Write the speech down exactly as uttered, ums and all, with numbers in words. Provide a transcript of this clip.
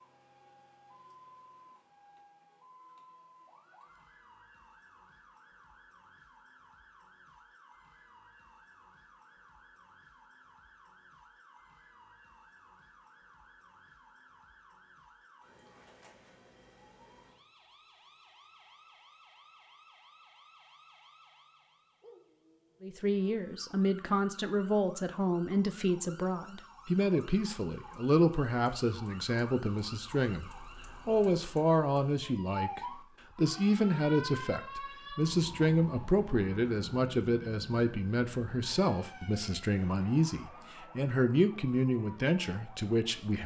Three years, amid constant revolts at home and defeats abroad. He met it peacefully, a little perhaps as an example to Missus Stringham. Oh, as far on as you like. This even had its effect. Missus Stringham appropriated as much of it as might be meant for herself, Missus Stringham uneasy, and her mute communion with Densher, to which we